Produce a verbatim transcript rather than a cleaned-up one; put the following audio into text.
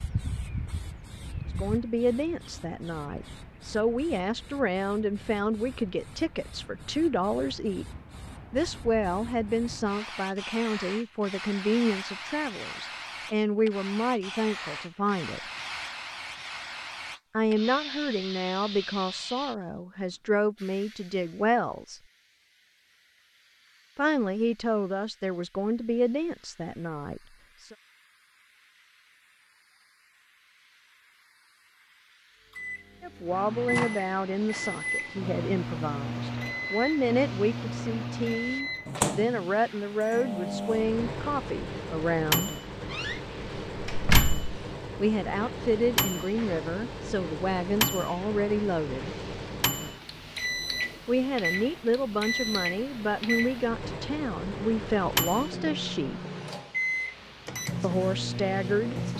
It's going to be a dance that night, so we asked around and found we could get tickets for two dollars each. This well had been sunk by the county for the convenience of travelers, and we were mighty thankful to find it. I am not hurting now because sorrow has drove me to dig wells. Finally, he told us there was going to be a dance that night. So kept wobbling about in the socket he had improvised. One minute we could see tea, then a rut in the road would swing coffee around. We had outfitted in Green River, so the wagons were already loaded. We had a neat little bunch of money, but when we got to town, we felt lost as sheep. The horse staggered,